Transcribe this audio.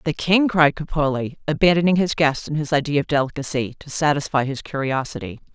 "The king," cried Cropoli, abandoning his guest and his idea of delicacy to satisfy his curiosity.